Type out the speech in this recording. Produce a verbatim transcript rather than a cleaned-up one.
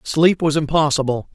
Sleep was impossible.